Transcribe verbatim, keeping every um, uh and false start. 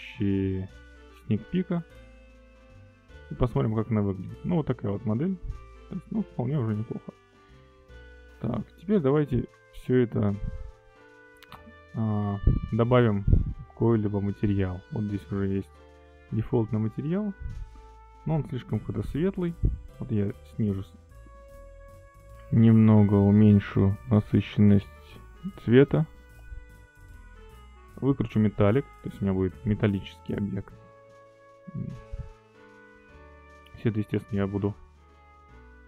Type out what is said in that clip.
следующий сникпика и посмотрим, как она выглядит. Ну, вот такая вот модель. Ну, вполне уже неплохо. Так, теперь давайте все это а, добавим какой-либо материал. Вот здесь уже есть дефолтный материал, но он слишком какой-то светлый. Вот я снижу, немного уменьшу насыщенность цвета. Выкручу металлик, то есть у меня будет металлический объект. Все это, естественно, я буду